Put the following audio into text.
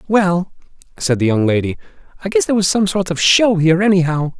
"Well," said the young lady, "I guess there was some sort of show here anyhow.